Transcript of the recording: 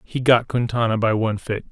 he got Quintana by 1 fit.